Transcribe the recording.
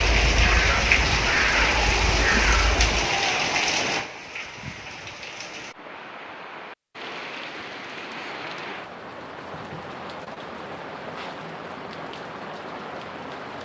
(no speech)